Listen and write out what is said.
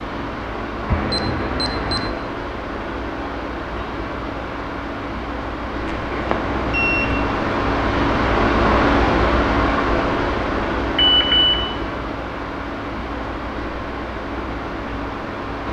(no speech)